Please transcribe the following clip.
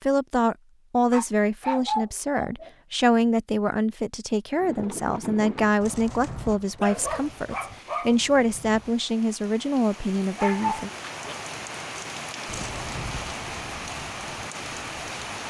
Philip thought all this very foolish and absurd, showing that they were unfit to take care of themselves and that Guy was neglectful of his wife's comforts. In short, establishing his original opinion of their youth.